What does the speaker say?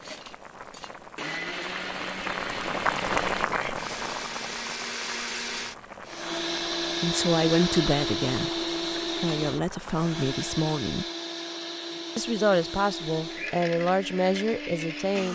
And so I went to bed again, where your letter found me this morning. This result is possible, and in large measure is attained